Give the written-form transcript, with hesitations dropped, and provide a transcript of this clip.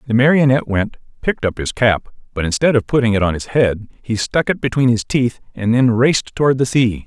The marionette went, picked up his cap, but instead of putting it on his head, he stuck it between his teeth and then raced toward the sea.